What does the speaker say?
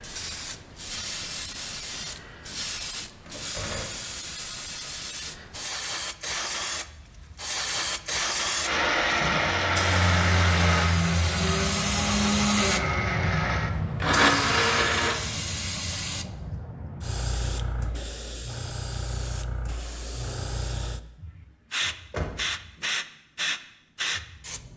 (no speech)